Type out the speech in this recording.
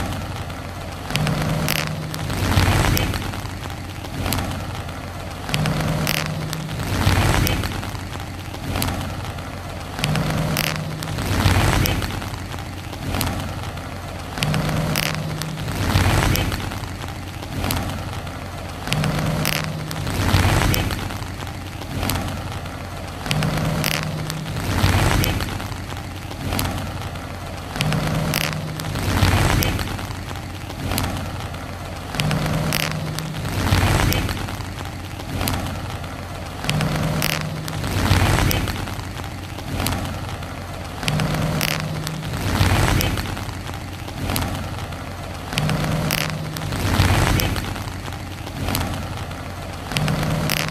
(no speech)